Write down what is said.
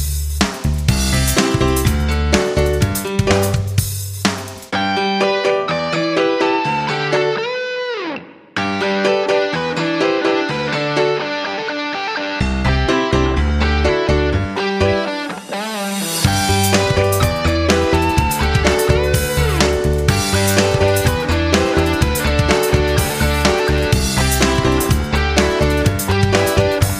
(no speech)